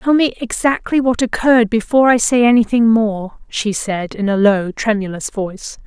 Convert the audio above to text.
"Tell me exactly what occurred before I say anything more," she said in a low, tremulous voice.